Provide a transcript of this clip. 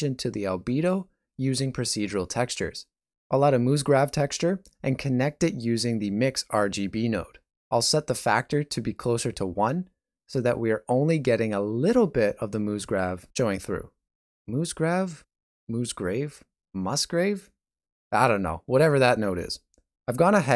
to the albedo using procedural textures. I'll add a MooseGrav texture and connect it using the Mix RGB node. I'll set the factor to be closer to 1 so that we are only getting a little bit of the MooseGrav showing through. MooseGrav? Musgrave? I don't know, whatever that node is. I've gone ahead